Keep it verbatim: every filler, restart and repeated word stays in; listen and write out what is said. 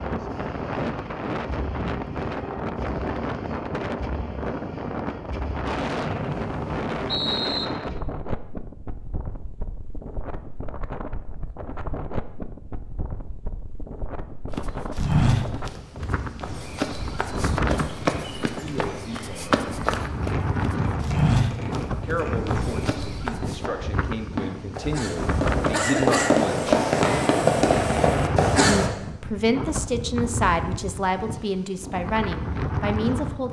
Prevent the stitch in the side, which is liable to be induced by running, by means of holding